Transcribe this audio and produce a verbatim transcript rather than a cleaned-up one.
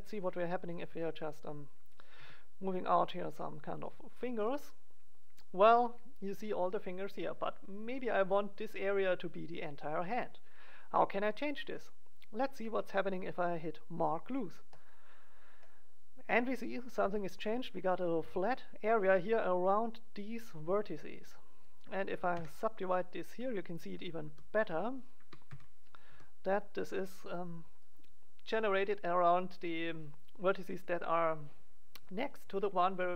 see what will happening if we are just um, moving out here some kind of fingers. Well, you see all the fingers here, but maybe I want this area to be the entire hand. How can I change this? Let's see what's happening if I hit mark loose. And we see something is changed. We got a flat area here around these vertices. And if I subdivide this here, you can see it even better, that this is um, generated around the um, vertices that are next to the one where